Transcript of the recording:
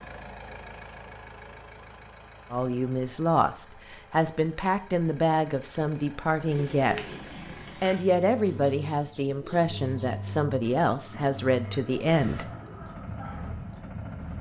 Volume is lost, has been packed in the bag of some departing guest, and yet everybody has the impression that somebody else has read to the end.